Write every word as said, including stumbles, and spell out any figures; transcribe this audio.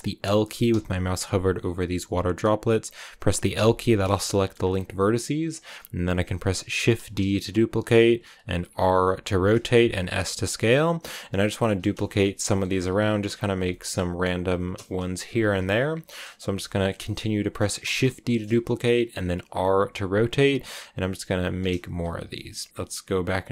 the L key with my mouse hovered over these water droplets. Press the L key, that'll select the linked vertices, and then I can press Shift D to duplicate, and R to rotate, and S to scale. And I just want to duplicate some of these around, just kind of make some random ones here and there. So I'm just going to continue to press Shift D to duplicate, and then R to rotate, and I'm just going to make more of these. Let's go back